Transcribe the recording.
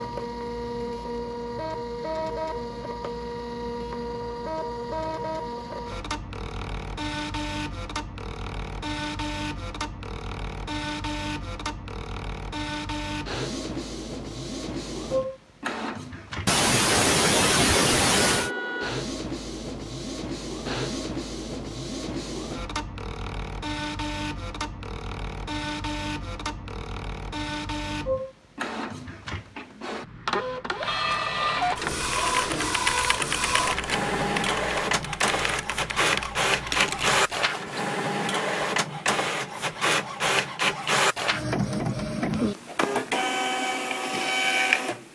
(no speech)